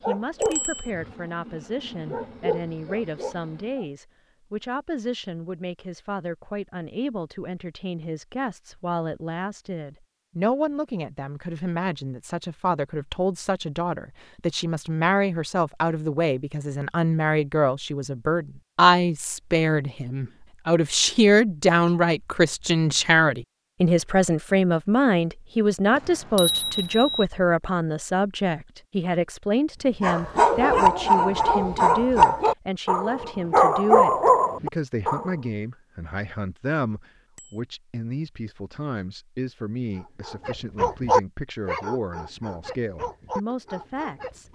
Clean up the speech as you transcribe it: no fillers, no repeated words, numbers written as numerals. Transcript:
he must be prepared for an opposition, at any rate of some days, which opposition would make his father quite unable to entertain his guests while it lasted. No one looking at them could have imagined that such a father could have told such a daughter that she must marry herself out of the way because as an unmarried girl she was a burden. I spared him out of sheer downright Christian charity. In his present frame of mind, he was not disposed to joke with her upon the subject. He had explained to him that which she wished him to do, and she left him to do it. Because they hunt my game, and I hunt them, which in these peaceful times is for me a sufficiently pleasing picture of war on a small scale. In most effects,